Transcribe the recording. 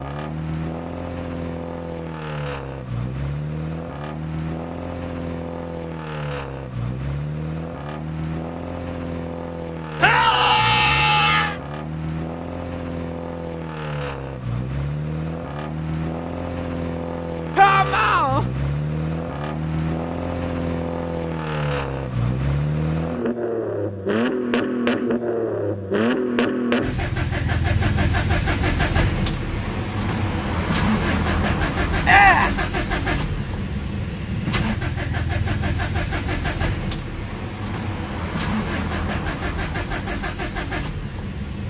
(no speech)